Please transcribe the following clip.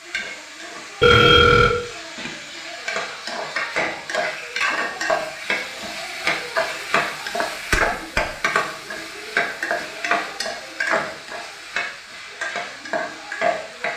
(no speech)